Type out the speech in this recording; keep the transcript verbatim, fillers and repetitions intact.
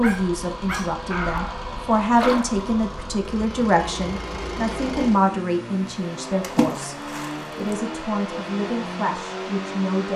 use of interrupting them, for having taken a particular direction, nothing can moderate and change their course. It is a torrent of living flesh which no